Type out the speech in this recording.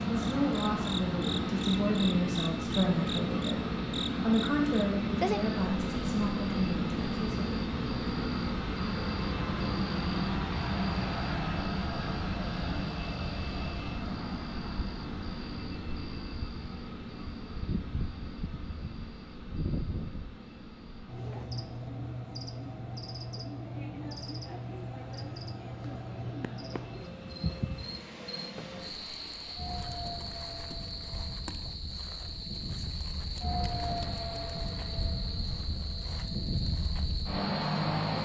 There's no loss of liberty to subordinate yourselves to our natural leader. On the contrary, we can thereby seize an opportunity to accuse him.